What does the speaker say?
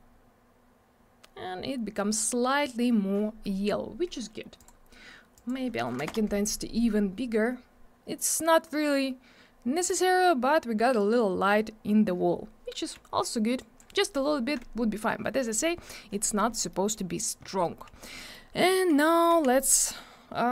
And it becomes slightly more yellow, which is good. Maybe I'll make intensity even bigger. It's not really necessary, but we got a little light in the wall, which is also good. Just a little bit would be fine, but as I say, it's not supposed to be strong. And now let's